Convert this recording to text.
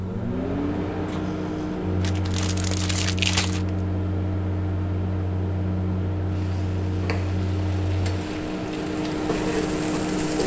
(no speech)